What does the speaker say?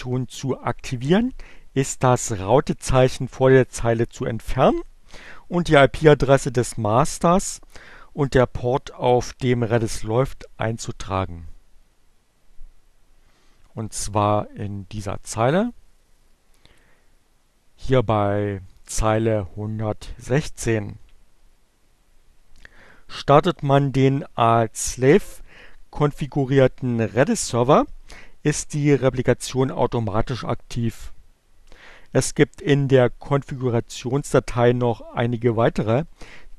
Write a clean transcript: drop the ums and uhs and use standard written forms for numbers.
Funktion zu aktivieren, ist das Rautezeichen vor der Zeile zu entfernen und die IP-Adresse des Masters und der Port, auf dem Redis läuft, einzutragen. Und zwar in dieser Zeile. Hier bei Zeile 116. Startet man den als Slave konfigurierten Redis-Server, ist die Replikation automatisch aktiv. Es gibt in der Konfigurationsdatei noch einige weitere,